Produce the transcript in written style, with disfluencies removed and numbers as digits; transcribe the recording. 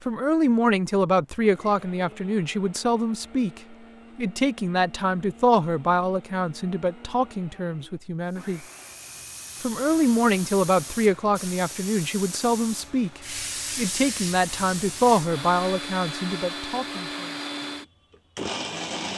From early morning till about 3 o'clock in the afternoon, she would seldom speak, it taking that time to thaw her, by all accounts, into but talking terms with humanity. From early morning till about 3 o'clock in the afternoon, she would seldom speak, it taking that time to thaw her, by all accounts, into but talking terms.